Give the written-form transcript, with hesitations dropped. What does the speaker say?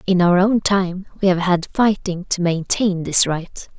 In our own time, we have had fighting to maintain this right.